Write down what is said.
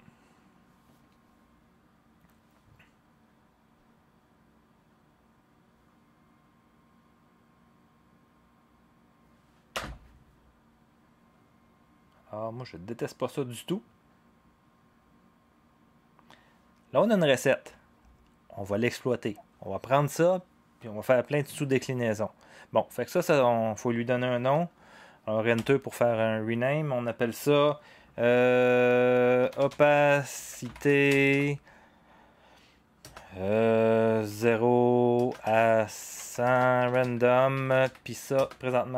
Ah, moi, je déteste pas ça du tout. Là, on a une recette. On va l'exploiter. On va prendre ça, puis on va faire plein de sous-déclinaisons. Bon, fait que ça, il faut lui donner un nom. Un renter pour faire un rename. On appelle ça opacité 0 à 100 random. Puis ça, présentement,